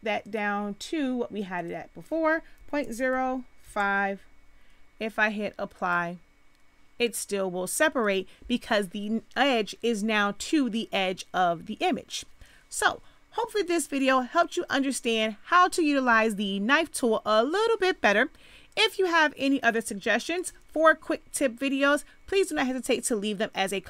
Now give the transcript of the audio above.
that down to what we had it at before, 0.05. If I hit apply, it still will separate because the edge is now to the edge of the image. So hopefully this video helped you understand how to utilize the knife tool a little bit better. If you have any other suggestions for quick tip videos, please do not hesitate to leave them as a